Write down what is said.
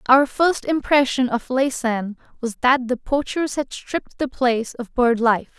Our first impression of Laysan was that the poachers had stripped the place of bird life.